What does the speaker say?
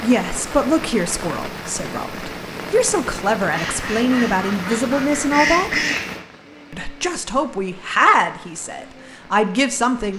Yes, but look here, Squirrel, said Robert. You're so clever at explaining about invisibleness and all that. Just hope we had, he said. I'd give something